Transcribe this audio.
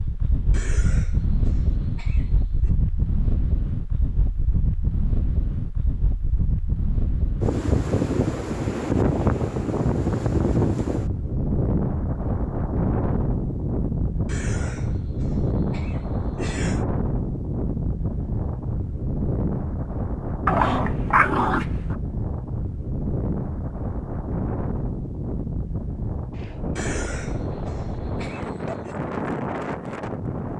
(no speech)